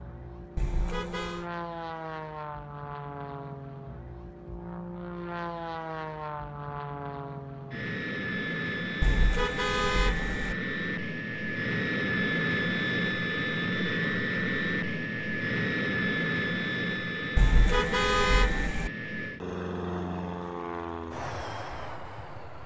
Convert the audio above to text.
(no speech)